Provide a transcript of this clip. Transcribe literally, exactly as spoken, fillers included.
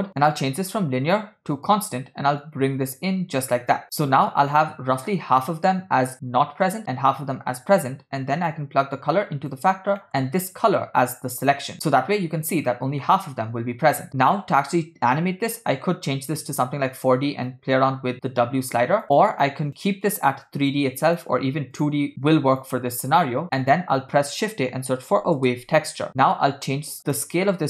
and I'll change this from linear to constant, and I'll bring this in just like that. So now I'll have roughly half of them as not present and half of them as present, and then I can plug the color into the factor and this color as the selection. So that way you can see that only half of them will be present. Now to actually animate this, I could change this to something like four D and play around with the W slider, or I can keep this at three D itself, or even two D will work for this scenario, and then I'll press Shift A and search for a wave texture. Now I'll change the scale of this